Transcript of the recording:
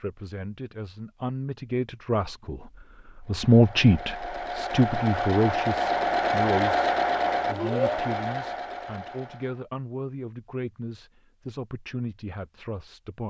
represented as an unmitigated rascal, a small cheat, stupidly ferocious, morose, of mean appearance, and altogether unworthy of the greatness this opportunity had thrust upon